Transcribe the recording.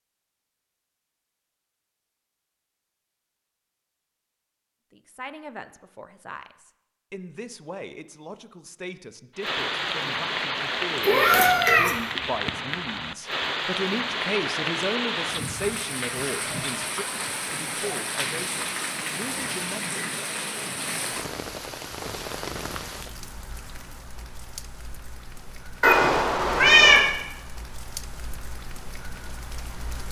The exciting events before his eyes. In this way, its logical status differs from that of the theory by its means. But in each case, it is only the sensation that ought, in strictness, to be called awakening. Loses your memory.